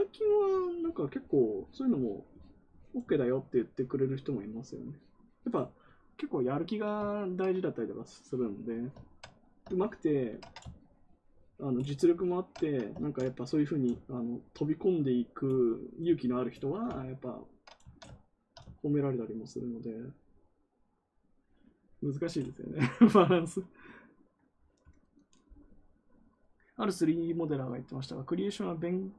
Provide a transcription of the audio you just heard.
最近はなんか結構そういうのも OK だよって言ってくれる人もいますよね。やっぱ結構やる気が大事だったりとかするんで、うまくて実力もあって、なんかやっぱそういうふうに飛び込んでいく勇気のある人はやっぱ褒められたりもするので、難しいですよねバランス。ある3モデラーが言ってましたが、クリエーションは勉